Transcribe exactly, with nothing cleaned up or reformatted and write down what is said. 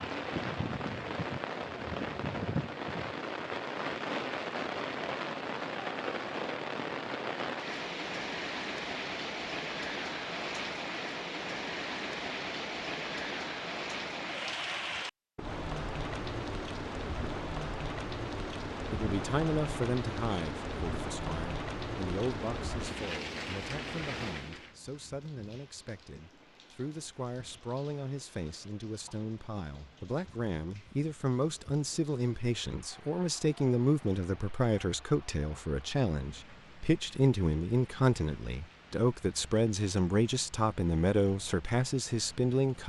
It will be time enough for them to hive, quoth the squire, when the old box is full. An attack from behind, so sudden and unexpected, threw the squire sprawling on his face into a stone pile. The black ram, either from most uncivil impatience or mistaking the movement of the proprietor's coat-tail for a challenge, pitched into him incontinently. The oak that spreads his umbrageous top in the meadow surpasses his spindling